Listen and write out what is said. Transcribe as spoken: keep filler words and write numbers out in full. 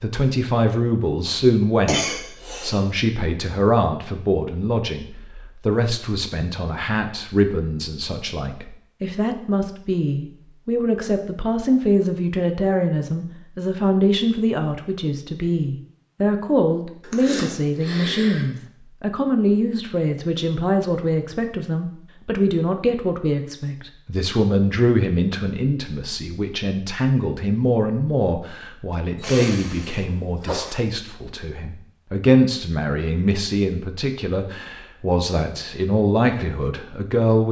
The twenty-five roubles soon went. Some she paid to her aunt for board and lodging. The rest was spent on a hat, ribbons, and such like. If that must be, we will accept the passing phase of utilitarianism as a foundation for the art which is to be. They are called labor-saving machines, a commonly used phrase which implies what we expect of them, but we do not get what we expect. This woman drew him into an intimacy which entangled him more and more, while it daily became more distasteful to him. Against marrying Missy in particular was that, in all likelihood, a girl